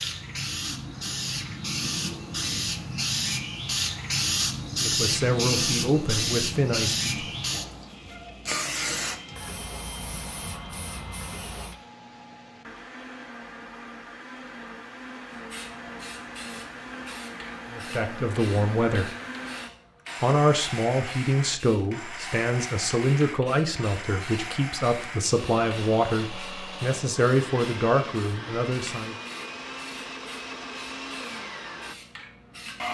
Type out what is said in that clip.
It was several feet open with thin ice. Effect of the warm weather. On our small heating stove stands a cylindrical ice melter which keeps up the supply of water necessary for the dark room and other science.